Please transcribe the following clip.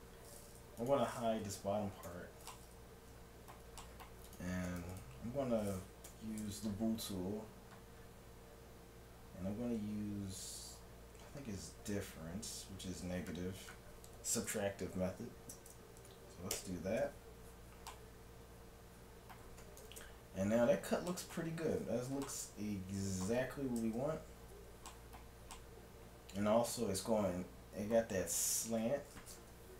I want to hide this bottom part, and I'm going to use the bool tool, and I'm going to use, I think it's difference, which is negative subtractive method. So let's do that. And now that cut looks pretty good. That looks exactly what we want. And also it got that slant.